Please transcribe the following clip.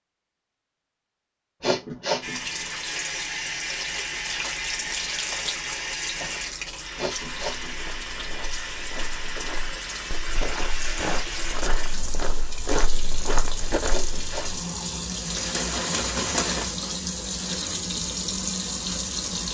(no speech)